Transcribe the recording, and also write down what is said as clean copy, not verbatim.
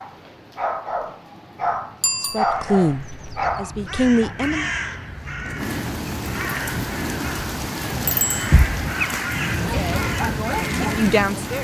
Swept clean, as became the enemy. You downstairs.